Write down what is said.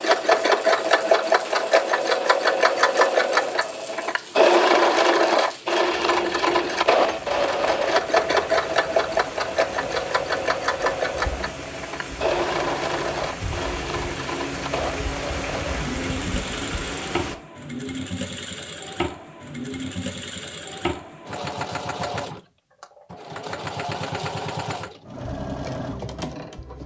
(no speech)